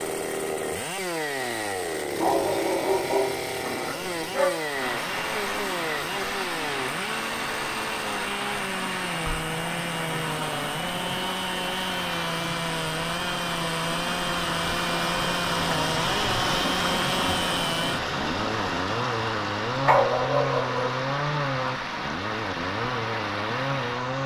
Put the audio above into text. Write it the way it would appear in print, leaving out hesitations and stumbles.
(no speech)